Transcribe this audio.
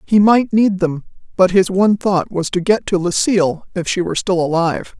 He might need them, but his one thought was to get to Lucille if she were still alive.